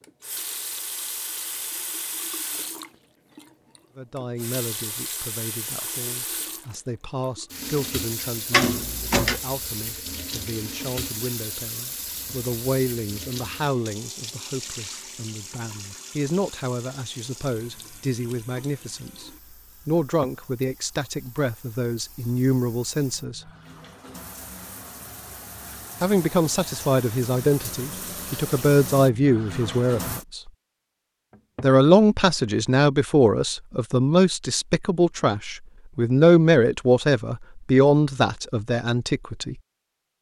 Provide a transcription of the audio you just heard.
The dying melody which pervaded that hall, as they passed, filtered and transmuted through the alchemy of the enchanted window pane, were the wailings and the howlings of the hopeless and the damned. He is not, however, as you suppose, dizzy with magnificence, nor drunk with the ecstatic breath of those innumerable censers. Having become satisfied of his identity, he took a bird's-eye view of his whereabouts. There are long passages now before us of the most despicable trash, with no merit whatever beyond that of their antiquity.